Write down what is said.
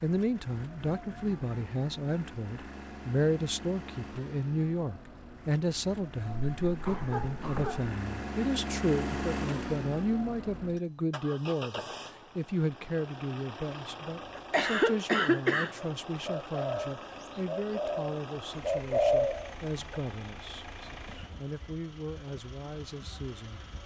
In the meantime, Dr. Fleabody has, I am told, married a storekeeper in New York, and has settled down into a good mother of a family. It is true," her aunt went on, "you might have made a good deal more of it if you had cared to do your best; but, such as you are, I trust we shall find you a very tolerable situation as governess; and if we were as wise as Susan,